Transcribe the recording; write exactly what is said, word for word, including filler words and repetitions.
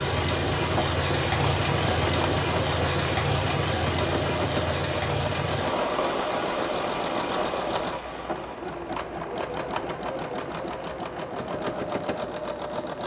(no speech)